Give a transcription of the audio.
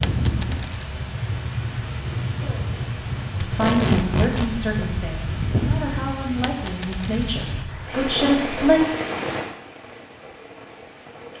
finds a lurking circumstance, no matter how unlikely in its nature, which should explain